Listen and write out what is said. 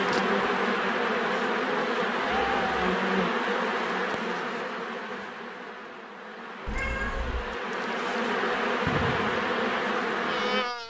(no speech)